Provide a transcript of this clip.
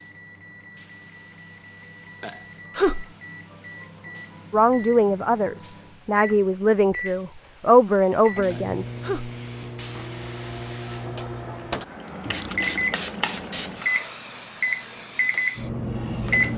Wrongdoing of others, Maggie was living through, over and over again.